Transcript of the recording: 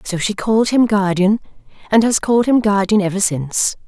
So she called him Guardian, and has called him Guardian ever since.